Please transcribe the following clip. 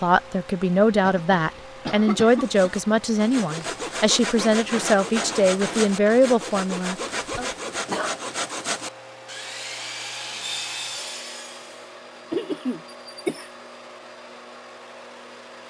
thought there could be no doubt of that, and enjoyed the joke as much as anyone, as she presented herself each day with the invariable formula,